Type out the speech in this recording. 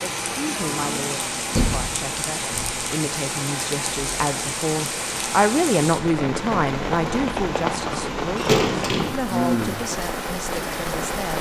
Excuse me, my lord, replied Schacabac, imitating his gestures as before. I really am not losing time, and I do full justice to the lord. The hall took a step and slipped from his head